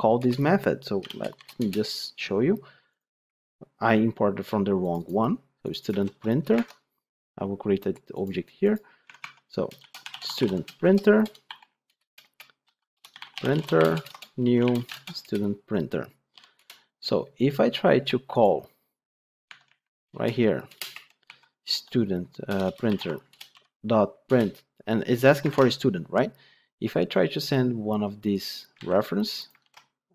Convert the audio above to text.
call this method. So let me just show you. I imported from the wrong one. So student printer. I will create an object here. So student printer, new student printer. So if I try to call right here student printer dot print, and it's asking for a student, right? If I try to send one of these reference,